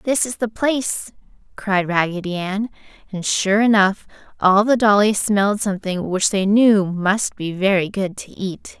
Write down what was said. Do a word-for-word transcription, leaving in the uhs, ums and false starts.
"This is the place!" cried Raggedy Ann, and sure enough, all the dollies smelled something which they knew must be very good to eat.